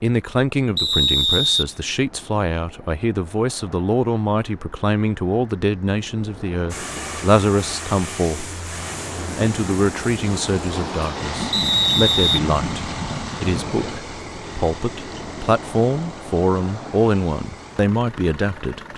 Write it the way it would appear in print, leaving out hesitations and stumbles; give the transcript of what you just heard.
In the clanking of the printing press, as the sheets fly out, I hear the voice of the Lord Almighty proclaiming to all the dead nations of the earth, Lazarus, come forth, and to the retreating surges of darkness, let there be light. It is book, pulpit, platform, forum, all in one. They might be adapted